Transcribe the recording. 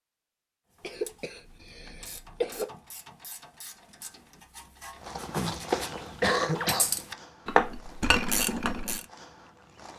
(no speech)